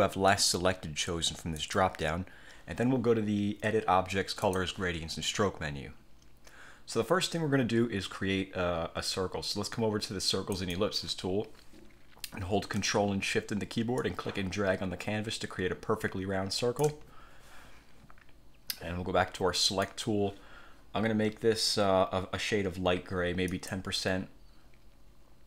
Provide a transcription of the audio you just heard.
have last selected chosen from this drop-down, and then we'll go to the Edit Objects, Colors, Gradients, and Stroke menu. So the first thing we're going to do is create a circle. So let's come over to the Circles and Ellipses tool and hold Control and Shift in the keyboard and click and drag on the canvas to create a perfectly round circle. And we'll go back to our Select tool. I'm going to make this a shade of light gray, maybe 10%.